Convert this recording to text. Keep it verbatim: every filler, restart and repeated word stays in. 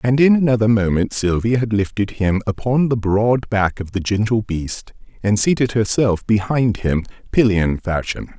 and in another moment Sylvia had lifted him upon the broad back of the gentle beast, and seated herself behind him pillion fashion.